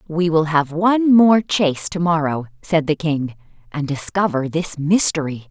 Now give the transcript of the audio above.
"We will have one more chase tomorrow," said the king, "and discover this mystery."